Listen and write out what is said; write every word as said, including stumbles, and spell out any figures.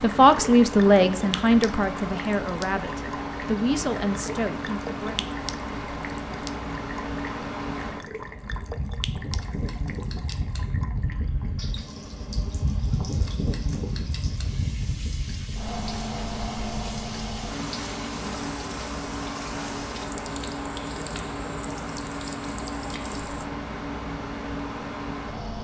The fox leaves the legs and hinder parts of a hare or rabbit. The weasel and stoat eat the brain.